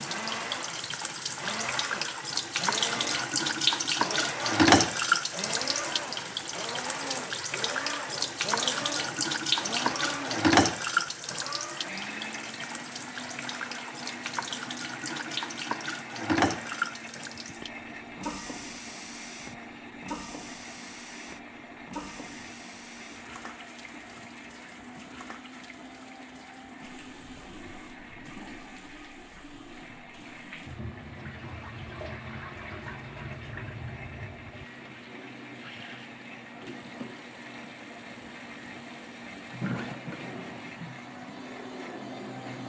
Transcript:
(no speech)